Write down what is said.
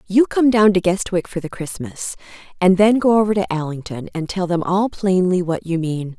You come down to Guestwick for the Christmas, and then go over to Allington and tell them all plainly what you mean.